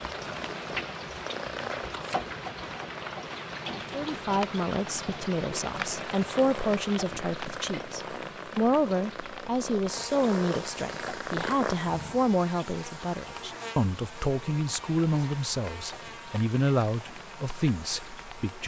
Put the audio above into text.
order 5 mullets with tomato sauce and 4 portions of tripe with cheese. Moreover, as he was so in need of strength, he had to have 4 more helpings of butteridge. Fond of talking in school among themselves, and even aloud, of things Big